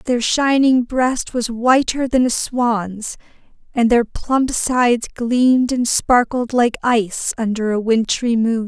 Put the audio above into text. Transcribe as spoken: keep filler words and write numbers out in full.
Their shining breast was whiter than a swan's, and their plump sides gleamed and sparkled like ice under a wintry moon.